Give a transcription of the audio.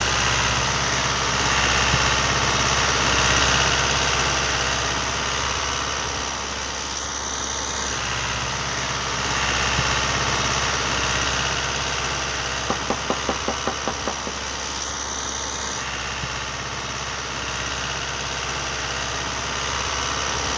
(no speech)